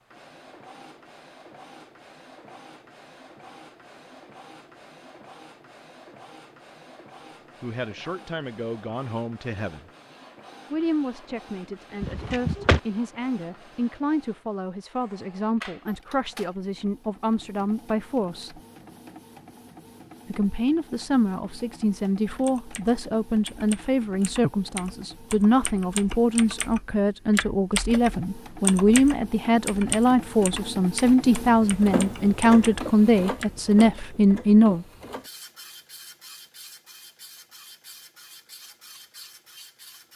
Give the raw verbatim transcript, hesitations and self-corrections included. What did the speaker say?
who had a short time ago gone home to heaven. William was checkmated and at first, in his anger, inclined to follow his father's example and crush the opposition of Amsterdam by force. The campaign of the summer of sixteen seventy-four thus opened under favouring circumstances, but nothing of importance occurred until August eleventh, when William, at the head of an allied force of some seventy thousand men, encountered Condé at Seneffe in Hainaut.